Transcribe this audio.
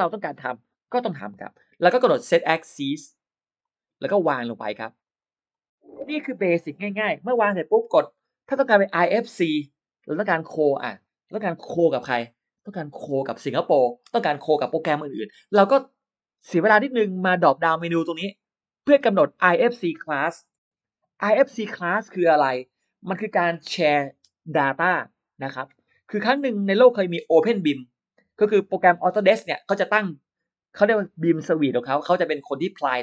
เราต้องการทำก็ต้องทำครับแล้วก็กำหนด set axis แล้วก็วางลงไปครับนี่คือเบสิกง่ายๆเมื่อวางเสร็จปุ๊บกดถ้าต้องการเป็น IFC เราต้องการโคต้องการโคกับใครต้องการโคกับสิงคโปร์ต้องการโคกับโปรแกรมอื่นๆเราก็เสียเวลานิดนึงมาดรอปดาวน์เมนูตรงนี้เพื่อกำหนด IFC class IFC class คืออะไรมันคือการแชร์ data นะครับคือครั้งหนึ่งในโลกเคยมี OpenBIM ก็คือโปรแกรม Autodesk เนี่ยเขาจะตั้งเขาเรียกว่า BIM Suite ของเขาจะเป็นคนที่พลาย